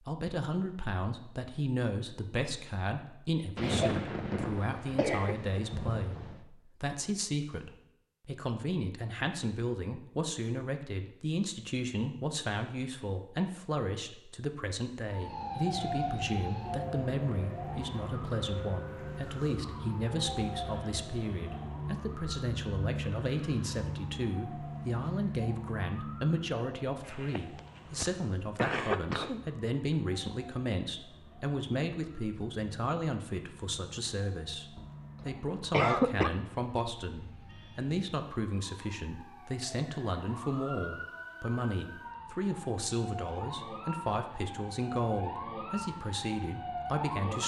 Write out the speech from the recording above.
I'll bet £100 that he knows the best card in every suit throughout the entire day's play. That's his secret. A convenient and handsome building was soon erected. The institution was found useful and flourished to the present day. It is to be presumed that the memory is not a pleasant one. At least he never speaks of this period. At the presidential election of 1872, the island gave Grant a majority of 3. The settlement of that province had then been recently commenced and was made with peoples entirely unfit for such a service. They brought some old cannon from Boston, and these not proving sufficient, they sent to London for more, for money, 3 or 4 silver dollars and 5 pistols in gold. As he proceeded, I began to